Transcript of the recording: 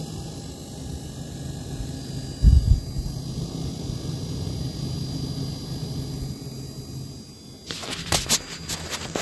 (no speech)